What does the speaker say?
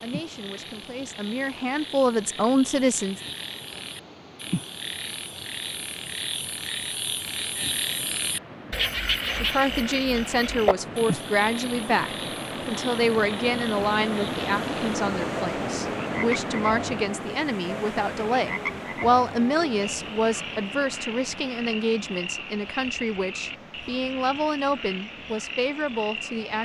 A nation which can place a mere handful of its own citizens the Carthaginian center was forced gradually back until they were again in a line with the Africans on their flanks, wished to march against the enemy without delay, while Emilius was adverse to risking an engagement in a country which, being level and open, was favorable to the